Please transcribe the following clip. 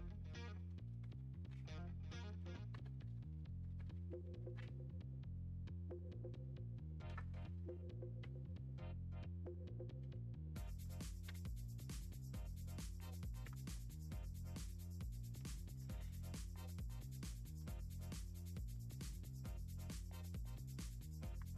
(no speech)